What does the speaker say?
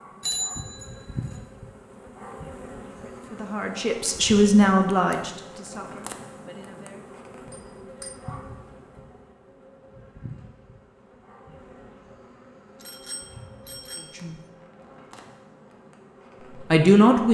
For the hardships she was now obliged to suffer, but in a very... I do not wish